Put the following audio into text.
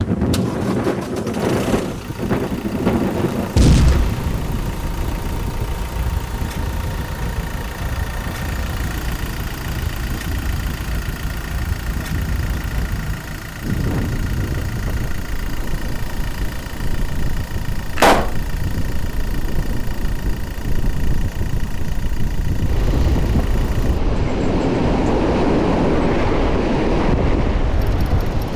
(no speech)